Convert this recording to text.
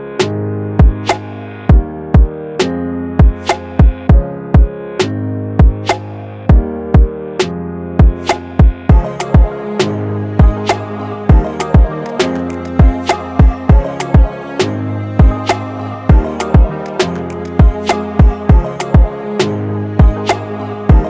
(no speech)